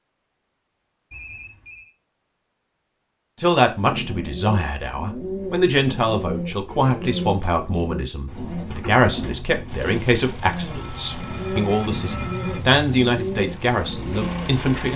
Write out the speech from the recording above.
Till that much to be desired hour, when the Gentile vote shall quietly swamp out Mormonism, and a garrison is kept there in case of accidents. In all the city stands the United States garrison of infantry